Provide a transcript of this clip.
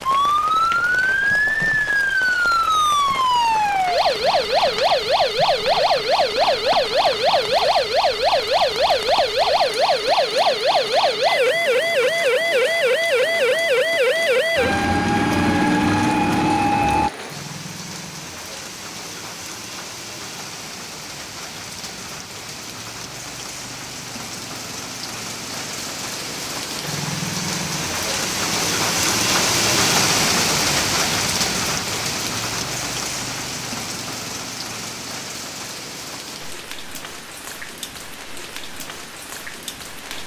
(no speech)